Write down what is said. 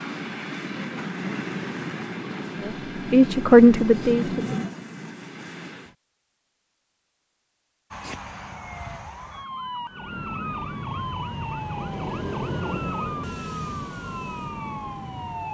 each according to the day's specific.